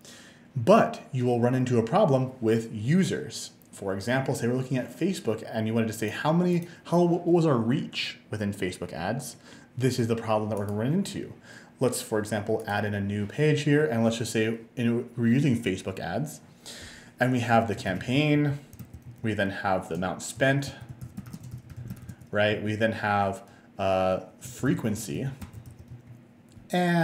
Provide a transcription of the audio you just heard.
But you will run into a problem with users. For example, say we're looking at Facebook and you wanted to say what was our reach within Facebook ads? This is the problem that we're going to run into. Let's, for example, add in a new page here, and let's just say we're using Facebook ads, and we have the campaign, we then have the amount spent, right? We then have frequency, and